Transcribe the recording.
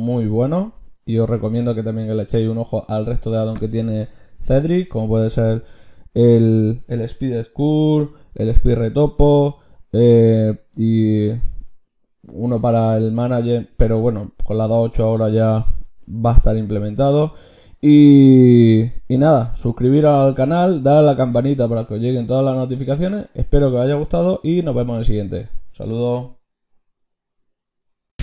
muy bueno. Y os recomiendo que también le echéis un ojo al resto de addon que tiene Cedric, como puede ser el Speed Skull, el Speed Retopo y uno para el Manager, pero bueno, con la 2.8 ahora ya va a estar implementado. Y nada, suscribiros al canal, darle a la campanita para que os lleguen todas las notificaciones. Espero que os haya gustado y nos vemos en el siguiente. Saludos.